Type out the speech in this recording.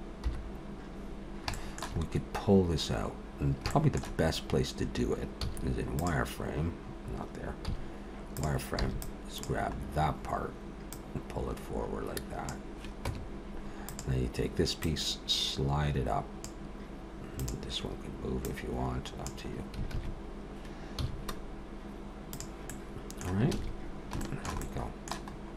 We could pull this out, and probably the best place to do it is in wireframe. Not there. Wireframe. Just grab that part and pull it forward like that. Then you take this piece, slide it up. This one can move if you want, up to you. Alright, there we go.